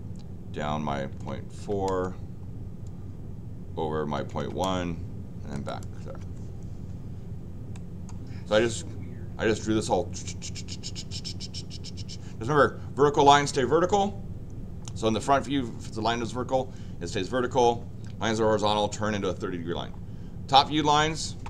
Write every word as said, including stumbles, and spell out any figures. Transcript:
down my zero point four, over my zero point one, and then back there. So I just I just drew this whole. Just remember, vertical lines stay vertical. So in the front view, if the line is vertical, it stays vertical. Lines are horizontal, turn into a thirty degree line. Top view lines